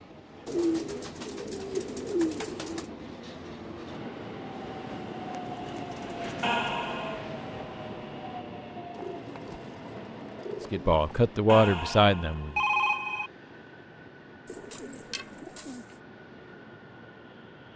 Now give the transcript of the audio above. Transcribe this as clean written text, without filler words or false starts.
Skidball, cut the water beside them.